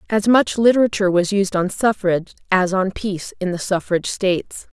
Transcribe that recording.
as much literature was used on suffrage as on peace in the suffrage states.